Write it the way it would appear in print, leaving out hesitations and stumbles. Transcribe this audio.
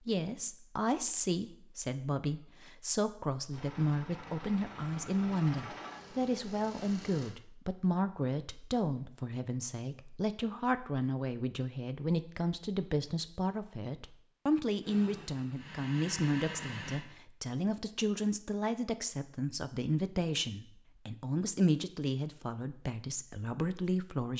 "Yes, I see," said Bobby, so crossly that Margaret opened her eyes in wonder. "That is well and good, but Margaret, don't, for heaven's sake, let your heart run away with your head when it comes to the business part of it." Promptly in return had come Miss Murdoch's letter telling of the children's delighted acceptance of the invitation, and almost immediately had followed Patty's elaborately flourished